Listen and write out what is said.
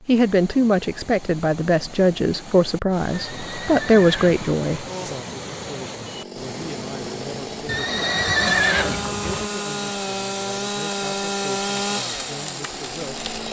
He had been too much expected by the best judges for surprise, but there was great joy.